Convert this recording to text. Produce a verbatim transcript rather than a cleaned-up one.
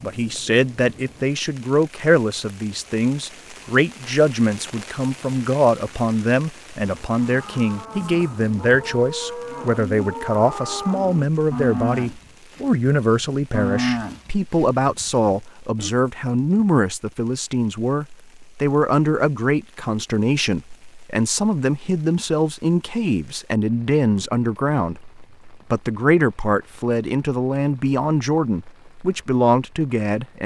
But he said that if they should grow careless of these things, great judgments would come from God upon them and upon their king. He gave them their choice, whether they would cut off a small member of their body or universally perish. People about Saul observed how numerous the Philistines were. They were under a great consternation, and some of them hid themselves in caves and in dens underground. But the greater part fled into the land beyond Jordan, which belonged to Gad